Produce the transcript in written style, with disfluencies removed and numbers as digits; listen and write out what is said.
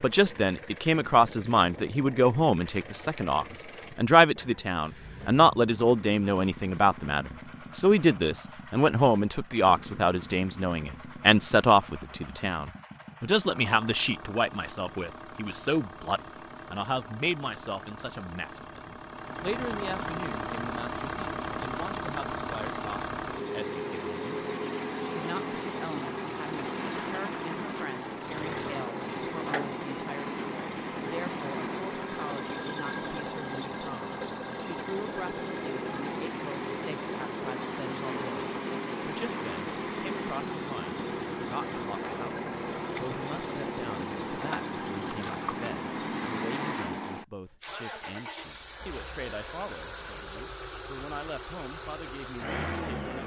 But just then it came across his mind that he would go home and take the second ox, and drive it to the town, and not let his old dame know anything about the matter. So he did this, and went home and took the ox without his dame's knowing it, and set off with it to the town. "But just let me have the sheet to wipe myself with, he was so bloody, and I'll have made myself in such a mess with him." Later in the afternoon came the master thief, and wanted to have the squire's ox, as he came home. She could not put the element of having her and her friends carrying tales for only the entire school, therefore a full apology did not keep her leave calm. She drew a breath of relief when the gate closed the sacred outside the study hall door. But just then it came across his mind that he had forgotten to lock the house, so he must step down and look to that before he came out to bed, and away he went with both ship and sheet. "See what trade I follow," said the youth, "for when I left home, father gave me leave to take